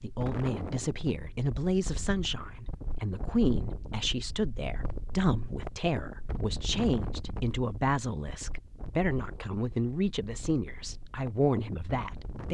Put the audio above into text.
The old man disappeared in a blaze of sunshine, and the queen, as she stood there, dumb with terror, was changed into a basilisk. Better not come within reach of the seniors. I warned him of that.